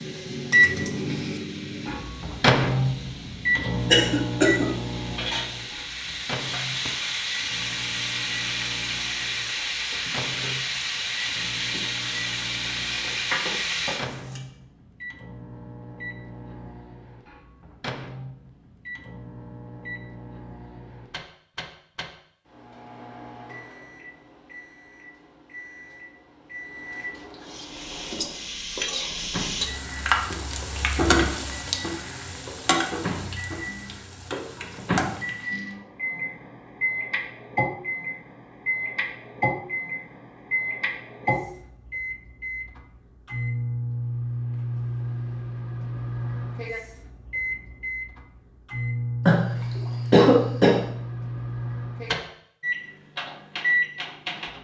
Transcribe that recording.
Okay, guys. Okay.